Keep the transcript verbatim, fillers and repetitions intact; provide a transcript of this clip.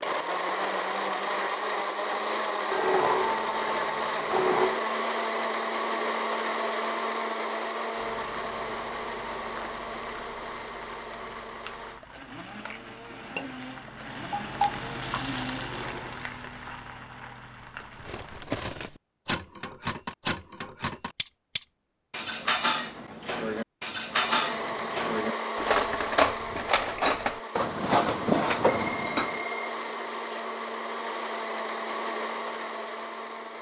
(no speech)